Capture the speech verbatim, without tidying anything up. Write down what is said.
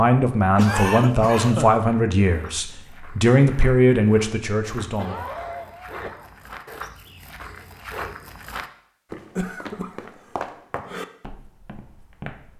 mind of man for one thousand five hundred years, during the period in which the church was dominant.